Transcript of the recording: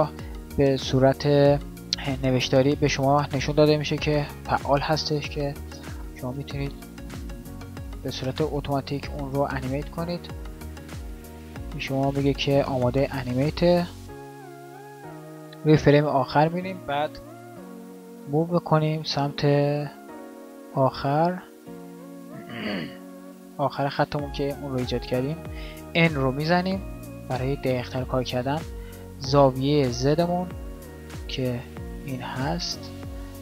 به صورت نوشتاری به شما نشون داده میشه که فعال هستش که شما میتونید به صورت اتوماتیک اون رو انیمیت کنید. شما میگه که آماده انیمیت. روی فریم آخر میریم، بعد موو بکنیم سمت آخر خطمون که اون رو ایجاد کردیم. N رو میزنیم برای دقیق‌تر کار کردن. زاویه زدمون که این هست